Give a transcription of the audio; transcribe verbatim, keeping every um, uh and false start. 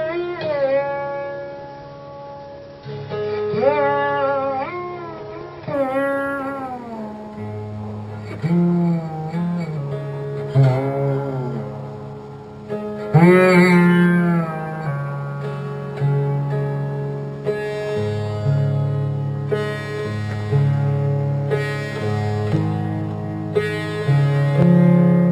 (no speech)